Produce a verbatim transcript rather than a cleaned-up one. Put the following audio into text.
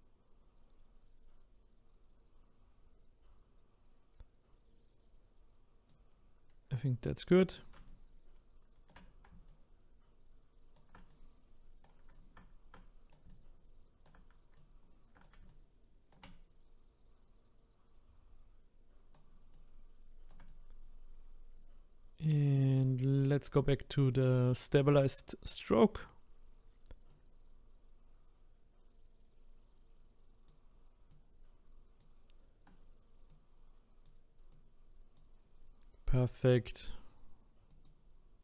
I think that's good. And let's go back to the stabilized stroke. Perfect.